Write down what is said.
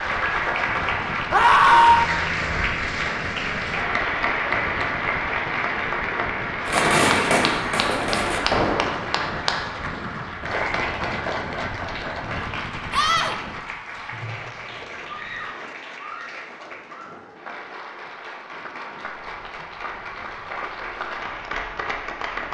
(no speech)